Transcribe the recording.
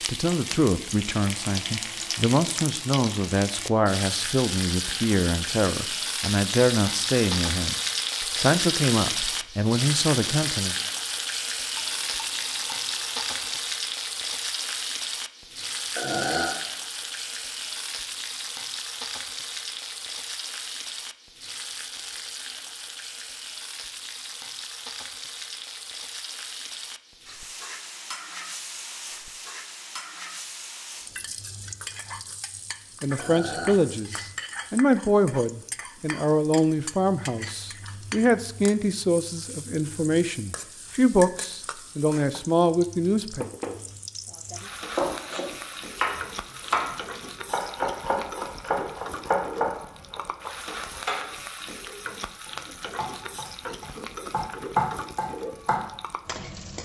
To tell the truth, returned Sancho, the monstrous nose of that squire has filled me with fear and terror, and I dare not stay near him. Sancho came up, and when he saw the countenance, in the French villages, in my boyhood, in our lonely farmhouse, we had scanty sources of information, few books, and only a small weekly newspaper.